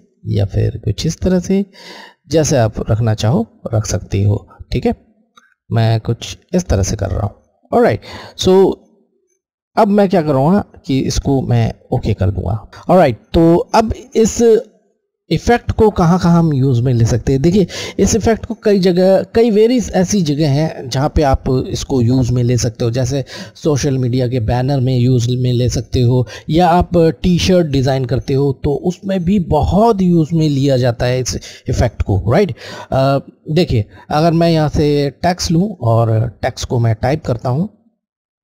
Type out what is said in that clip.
या फिर कुछ इस तरह से, जैसे आप रखना चाहो रख सकती हो। ठीक है, मैं कुछ इस तरह से कर रहा हूँ। ऑलराइट, सो अब मैं क्या करूँगा कि इसको मैं ओके कर दूंगा। ऑलराइट, तो अब इस इफ़ेक्ट को कहाँ हम यूज़ में ले सकते हैं। देखिए, इस इफ़ेक्ट को कई वेरियस ऐसी जगह हैं जहाँ पे आप इसको यूज़ में ले सकते हो। जैसे सोशल मीडिया के बैनर में यूज़ में ले सकते हो, या आप टी शर्ट डिज़ाइन करते हो तो उसमें भी बहुत यूज़ में लिया जाता है इस इफ़ेक्ट को। राइट, देखिए, अगर मैं यहाँ से टेक्स्ट लूँ और टेक्स्ट को मैं टाइप करता हूँ